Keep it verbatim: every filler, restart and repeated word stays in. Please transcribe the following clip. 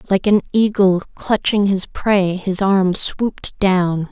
Like an eagle clutching his prey, his arm swooped down,